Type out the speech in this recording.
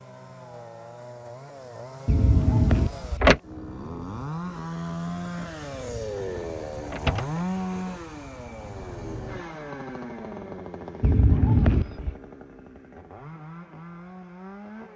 (no speech)